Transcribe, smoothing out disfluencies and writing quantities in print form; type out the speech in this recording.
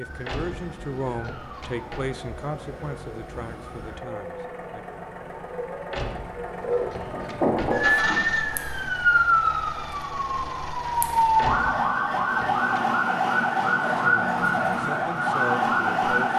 If conversions to Rome take place in consequence of the tracts for the times.